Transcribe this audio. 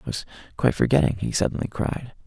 was quite forgetting, he suddenly cried.